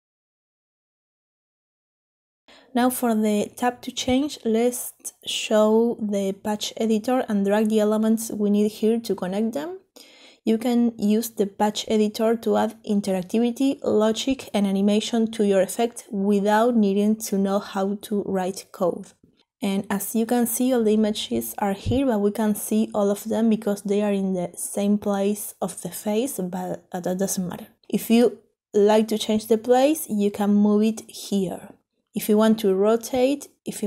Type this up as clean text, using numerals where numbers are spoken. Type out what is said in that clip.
Now for the tab to change, let's show the patch editor and drag the elements we need here to connect them. You can use the patch editor to add interactivity, logic and animation to your effect without needing to know how to write code. And as you can see, all the images are here, but we can see all of them because they are in the same place of the face, but that doesn't matter. If you like to change the place, you can move it here. If you want to rotate, if you